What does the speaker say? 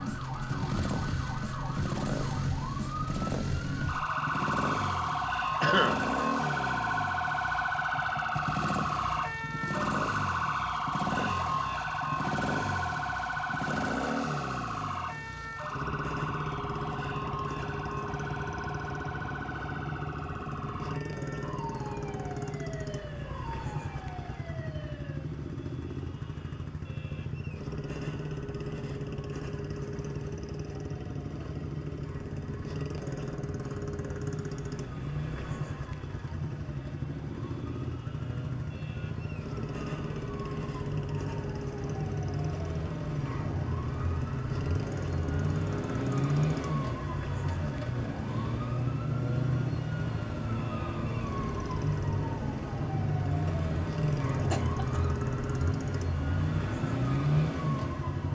(no speech)